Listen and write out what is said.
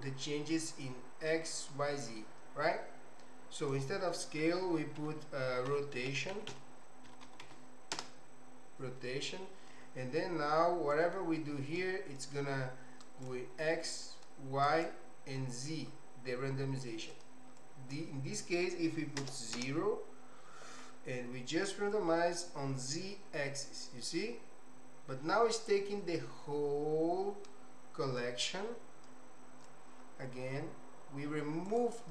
the changes in X, Y, Z, right? So instead of scale, we put rotation, and then now whatever we do here, it's gonna go with X, Y, and Z, the randomization. In this case, if we put 0 and we just randomize on Z axis, you see? But now it's taking the whole collection. Again, we remove